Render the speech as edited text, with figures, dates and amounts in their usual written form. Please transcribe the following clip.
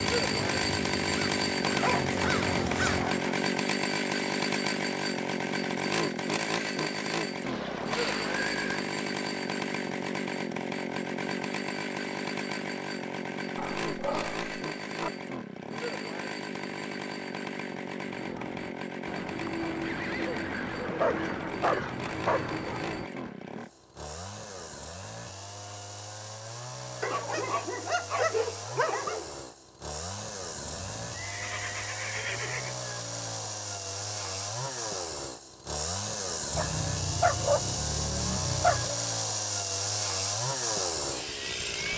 (no speech)